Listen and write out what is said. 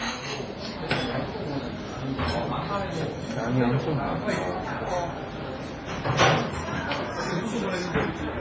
(no speech)